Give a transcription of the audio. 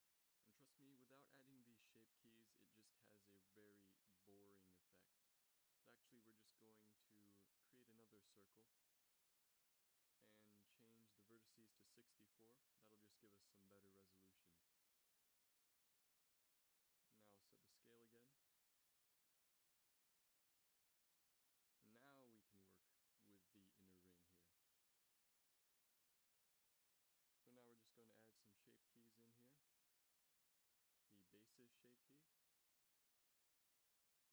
And trust me, without adding these shape keys, it just has a very boring effect. But actually, we're just going to create another circle and change the vertices to 64. That'll just give us some better resolution. Now set the scale again. Now we can work with the inner ring here. So now we're just going to add some shape keys in here. The basis shape key,